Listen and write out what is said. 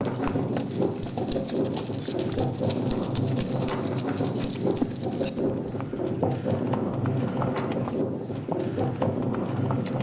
(no speech)